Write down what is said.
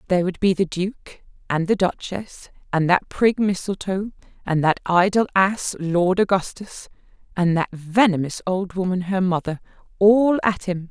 There would be the Duke and the Duchess, and that prig Mistletoe, and that idle ass Lord Augustus, and that venomous old woman her mother, all at him,